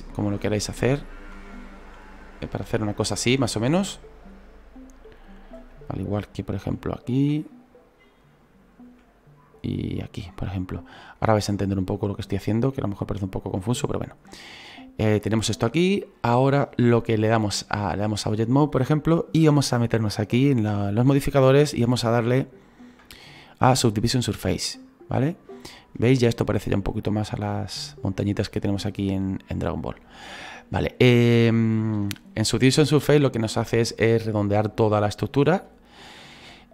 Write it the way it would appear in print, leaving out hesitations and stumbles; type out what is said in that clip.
como lo queráis hacer. Para hacer una cosa así, más o menos. Al igual que, por ejemplo, aquí. Y aquí, por ejemplo. Ahora vais a entender un poco lo que estoy haciendo, que a lo mejor parece un poco confuso, pero bueno. Tenemos esto aquí. Ahora lo que le damos a Object Mode, por ejemplo, y vamos a meternos aquí en los modificadores y vamos a darle a Subdivision Surface, ¿vale? ¿Veis? Ya esto parece ya un poquito más a las montañitas que tenemos aquí en Dragon Ball. Vale, en Subdivision Surface lo que nos hace es redondear toda la estructura.